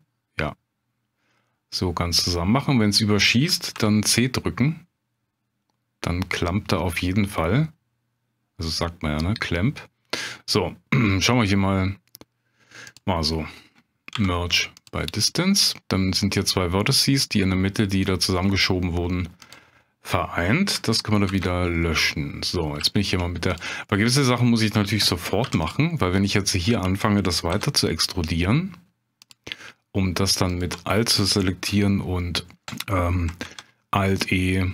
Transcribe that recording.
Ja. So ganz zusammen machen. Wenn es überschießt, dann C drücken. Dann klemmt er auf jeden Fall. Also sagt man ja, ne? Klemp. So, schauen wir hier mal so. Merge by Distance. Dann sind hier zwei Vertices, die in der Mitte, die da zusammengeschoben wurden, vereint. Das können wir da wieder löschen. So, jetzt bin ich hier mal mit der... Bei gewissen Sachen muss ich natürlich sofort machen, weil wenn ich jetzt hier anfange, das weiter zu extrudieren, um das dann mit Alt zu selektieren und Alt-E